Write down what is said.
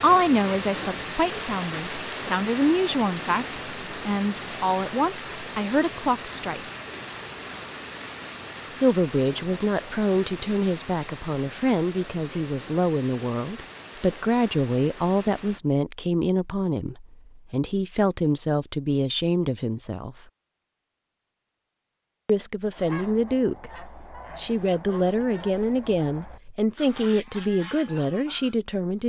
All I know is I slept quite soundly, sounder than usual in fact, and all at once I heard a clock strike. Silverbridge was not prone to turn his back upon a friend because he was low in the world, but gradually all that was meant came in upon him, and he felt himself to be ashamed of himself. Risk of offending the Duke. She read the letter again and again, and thinking it to be a good letter, she determined to